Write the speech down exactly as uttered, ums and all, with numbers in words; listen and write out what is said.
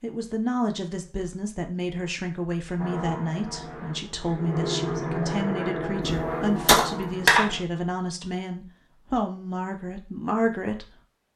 It was the knowledge of this business that made her shrink away from me that night, when she told me that she was a contaminated creature, unfit to be the associate of an honest man. Oh, Margaret, Margaret!